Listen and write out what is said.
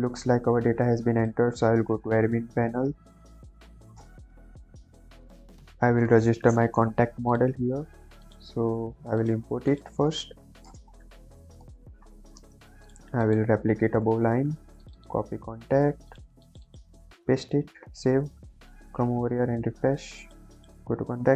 Looks like our data has been entered, so I will go to admin panel. I will register my contact model here, so I will import it first. I will replicate above line, copy contact, paste it, save, come over here and refresh, go to contact.